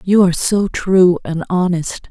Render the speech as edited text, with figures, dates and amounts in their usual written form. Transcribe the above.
You are so true and honest.